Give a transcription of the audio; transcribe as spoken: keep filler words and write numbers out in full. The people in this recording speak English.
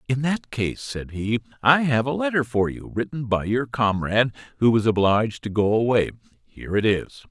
"In that case," said he, "I have a letter for you, written by your comrade, who was obliged to go away. Here it is."